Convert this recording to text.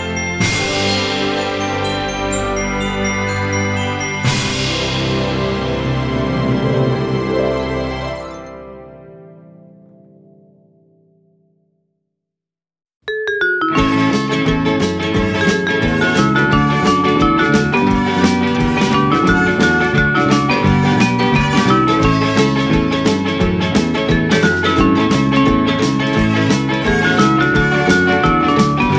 (no speech)